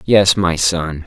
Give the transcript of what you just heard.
Yes, my son.